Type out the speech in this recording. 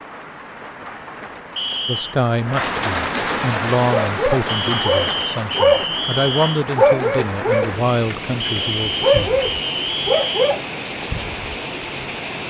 The sky much blue, and long and potent intervals of sunshine, and I wandered until dinner in the wild country towards tea.